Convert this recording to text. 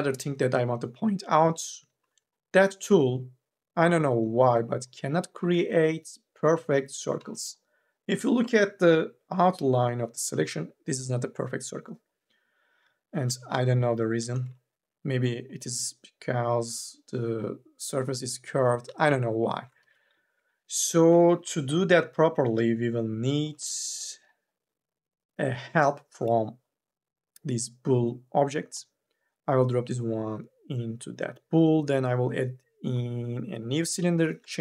Another thing that I want to point out, that tool, I don't know why, but cannot create perfect circles. If you look at the outline of the selection, this is not a perfect circle. And I don't know the reason. Maybe it is because the surface is curved. I don't know why. So to do that properly, we will need a help from these bool objects. I will drop this one into that bool. Then I will add in a new cylinder,